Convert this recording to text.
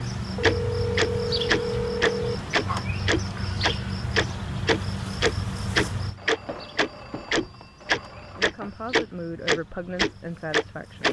The composite mood of repugnance and satisfaction.